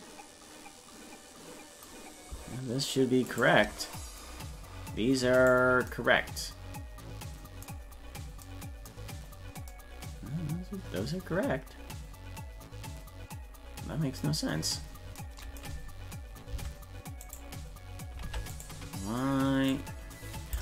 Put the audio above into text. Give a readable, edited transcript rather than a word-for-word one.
And this should be correct. These are correct. Those are correct. That makes no sense. Why?